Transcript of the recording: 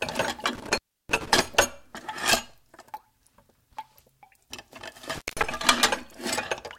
(no speech)